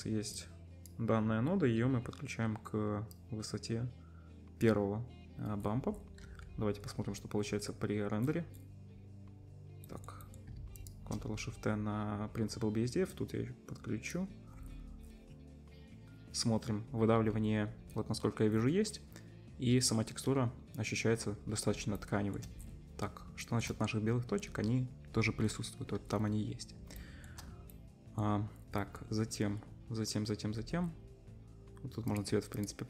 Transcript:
Есть данная нода, ее мы подключаем к высоте первого бампа. Давайте посмотрим, что получается при рендере. Так, Ctrl-Shift на Principal BSDF, тут я подключу. Смотрим, выдавливание, вот насколько я вижу, есть. И сама текстура ощущается достаточно тканевой. Так, что насчет наших белых точек? Они тоже присутствуют, вот там они есть. Так, затем. Вот тут можно цвет, в принципе,